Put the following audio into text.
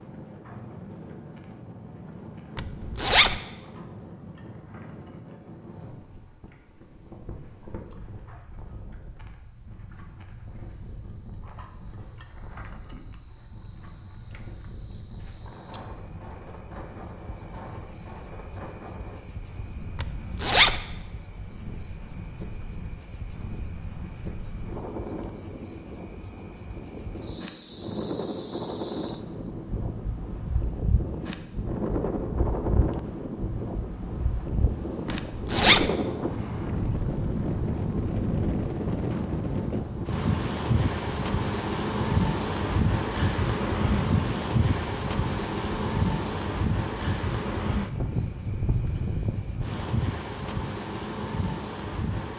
(no speech)